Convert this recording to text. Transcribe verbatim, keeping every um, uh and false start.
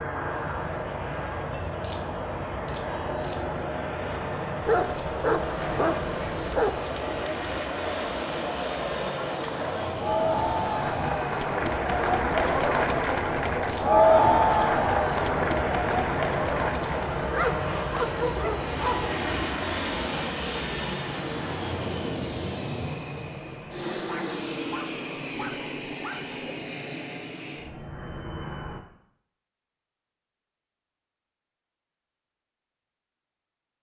(no speech)